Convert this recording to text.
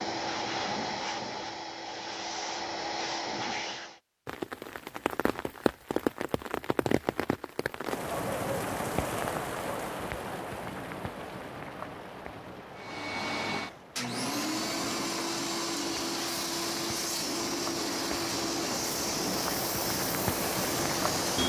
(no speech)